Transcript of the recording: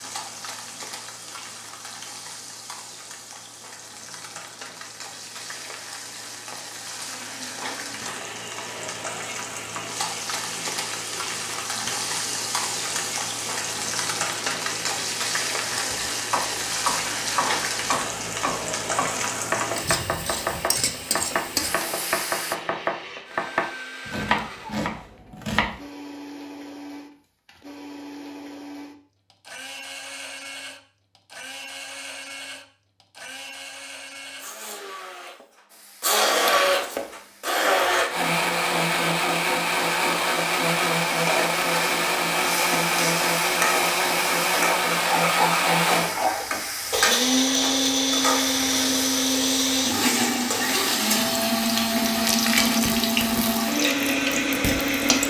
(no speech)